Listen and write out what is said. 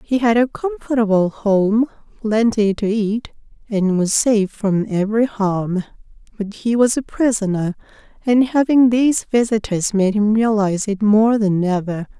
He had a comfortable home, plenty to eat, and was safe from every harm. But he was a prisoner, and having these visitors made him realize it more than ever